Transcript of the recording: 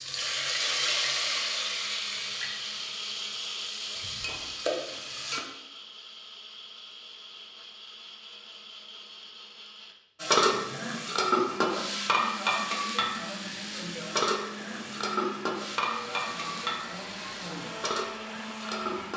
(no speech)